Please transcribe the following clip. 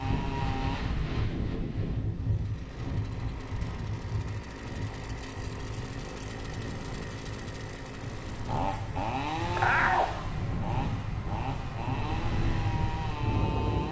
(no speech)